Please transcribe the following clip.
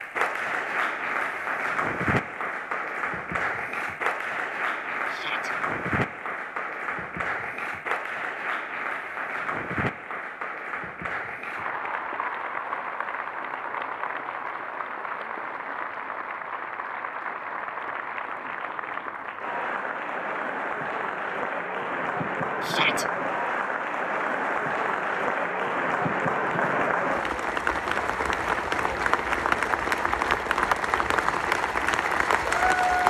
Shit.